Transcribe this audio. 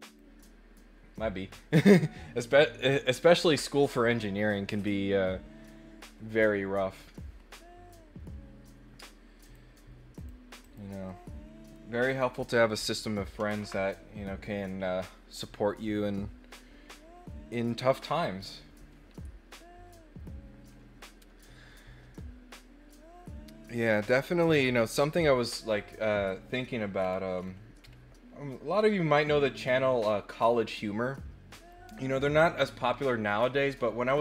Might be. Especially school for engineering can be very rough. You know, very helpful to have a system of friends that, you know, can support you in tough times. Yeah, definitely, you know, something I was like thinking about, a lot of you might know the channel College Humor. You know, they're not as popular nowadays, but when I was